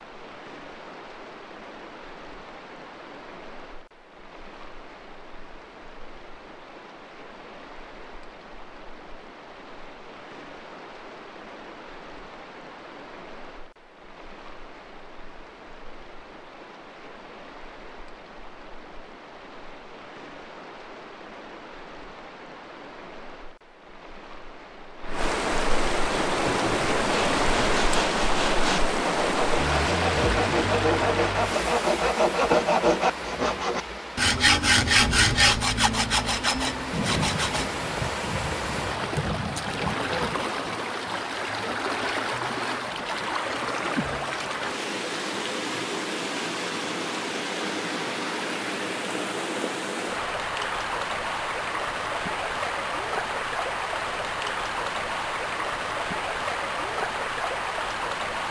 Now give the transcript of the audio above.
(no speech)